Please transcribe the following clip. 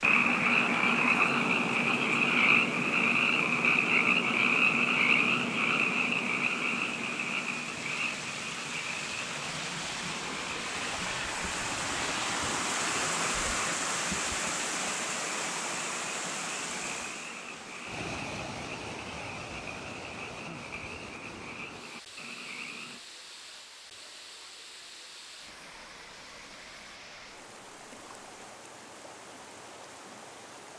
(no speech)